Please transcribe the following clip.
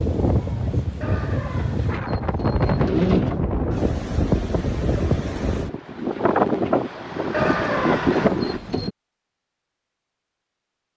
(no speech)